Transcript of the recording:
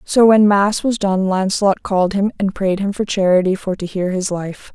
So when Mass was done, Lancelot called him and prayed him for charity for to hear his life.